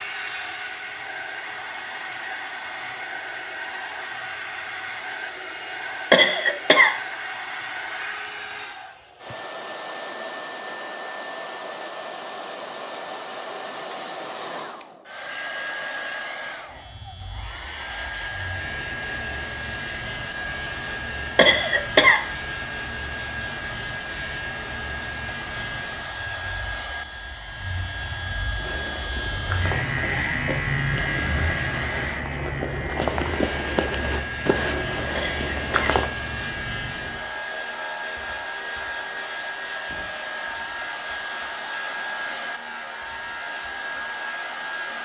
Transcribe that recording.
(no speech)